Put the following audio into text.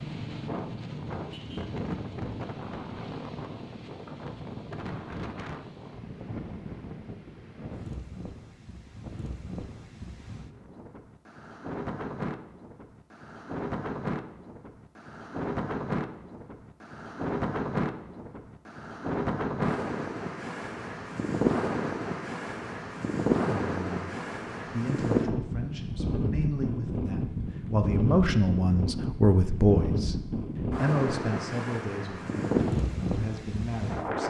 While the emotional ones were with boys. Emo spent several days with Peter, who has been married for